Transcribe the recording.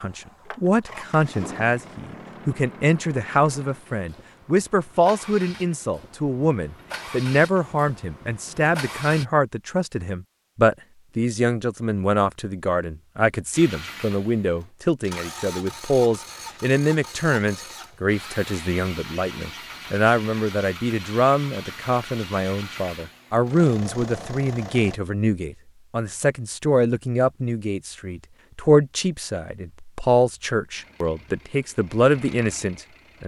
conscience. What conscience has he who can enter the house of a friend, whisper falsehood and insult to a woman that never harmed him, and stab the kind heart that trusted him? But these young gentlemen went off to the garden. I could see them from the window, tilting at each other with poles in a mimic tournament. Grief touches the young but lightly, and I remember that I beat a drum at the coffin of my own father. Our rooms were the three in the gate over Newgate, on the second story looking up Newgate Street, toward Cheapside and Paul's Church, world that takes the blood of the innocent